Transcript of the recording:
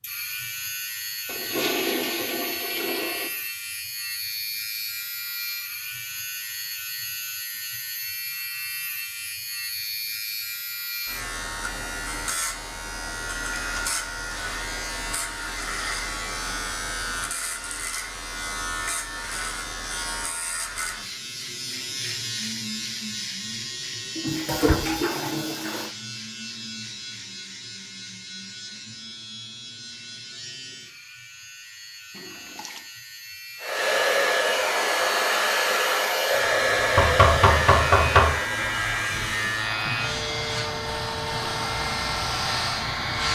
(no speech)